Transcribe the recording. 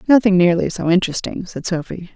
"Nothing nearly so interesting," said Sophie.